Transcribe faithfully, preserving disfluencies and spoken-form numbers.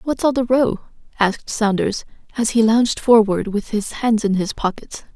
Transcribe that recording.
"What's all the row?" asked Saunders, as he lounged forward with his hands in his pockets.